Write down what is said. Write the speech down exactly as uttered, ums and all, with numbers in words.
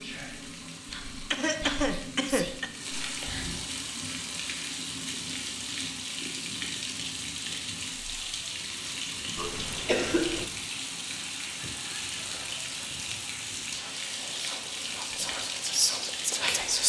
(no speech)